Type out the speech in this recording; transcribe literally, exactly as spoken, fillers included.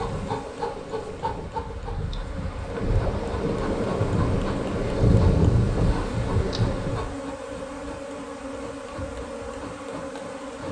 (no speech)